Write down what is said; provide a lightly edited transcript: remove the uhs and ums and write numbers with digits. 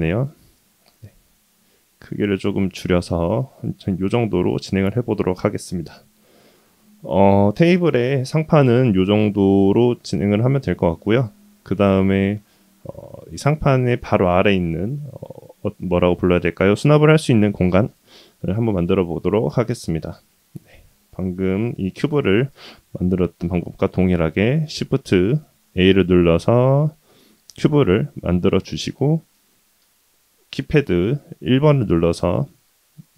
네요. 크기를 조금 줄여서 이 정도로 진행을 해보도록 하겠습니다. 테이블의 상판은 이 정도로 진행을 하면 될 것 같고요. 그 다음에 이 상판의 바로 아래에 있는 뭐라고 불러야 될까요? 수납을 할 수 있는 공간을 한번 만들어 보도록 하겠습니다. 네, 방금 이 큐브를 만들었던 방법과 동일하게 Shift A를 눌러서 큐브를 만들어 주시고 키패드 1번을 눌러서